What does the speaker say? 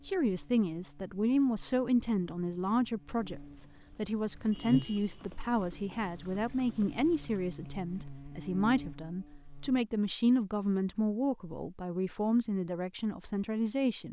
Curious thing is that William was so intent on his larger projects that he was content to use the powers he had without making any serious attempt, as he might have done, to make the machine of government more workable by reforms in the direction of centralisation.